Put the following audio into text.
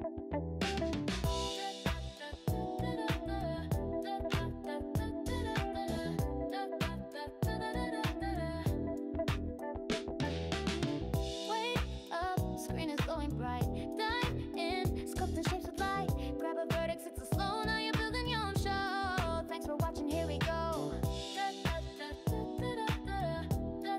(no speech)